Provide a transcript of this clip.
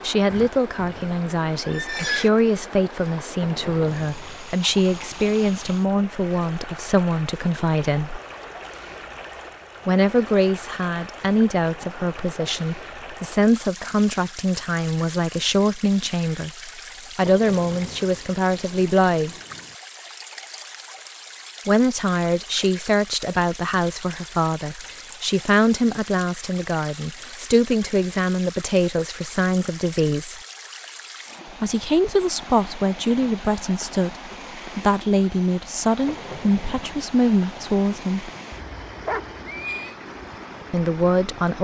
She had little carking anxieties, a curious fatefulness seemed to rule her, and she experienced a mournful want of someone to confide in. Whenever Grace had any doubts of her position, the sense of contracting time was like a shortening chamber. At other moments she was comparatively blithe. When attired, she searched about the house for her father. She found him at last in the garden, stooping to examine the potatoes for signs of disease. As he came to the spot where Julie Le Breton stood, that lady made a sudden, impetuous movement towards him. In the wood on